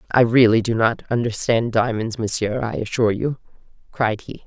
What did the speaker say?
"I really do not understand diamonds, monsieur, I assure you," cried he.